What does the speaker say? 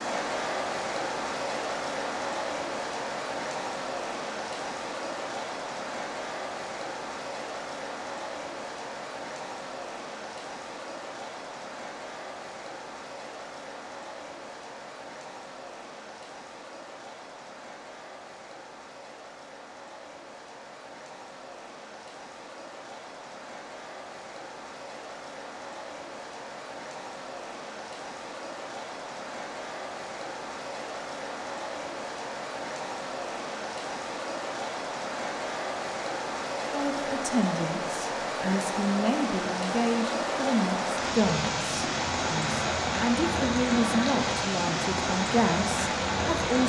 Attendance, as he may be engaged for the next dance, and if the room is not lighted by gas, have also